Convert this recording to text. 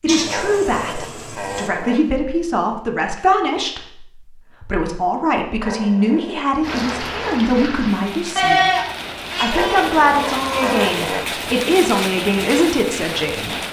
It is true that, directly he bit a piece off, the rest vanished. But it was all right because he knew he had it in his hand, though he could neither see it. I think I'm glad it's only a game. It is only a game, isn't it? Said Jane.